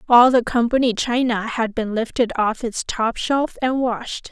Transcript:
All the company china had been lifted off its top shelf and washed.